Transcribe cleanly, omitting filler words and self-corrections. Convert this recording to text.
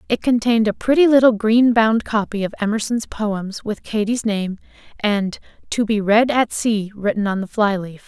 It contained a pretty little green-bound copy of Emerson's poems with Katie's name and "To be read at sea" written on the flyleaf.